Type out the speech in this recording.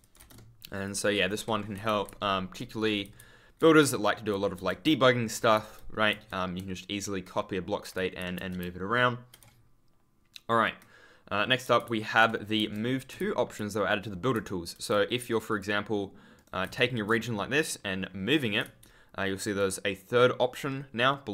And so yeah, this one can help particularly builders that like to do a lot of like debugging stuff, right? You can just easily copy a block state and move it around. All right, next up we have the move to options that were added to the builder tools. So if you're, for example, taking a region like this and moving it, you'll see there's a third option now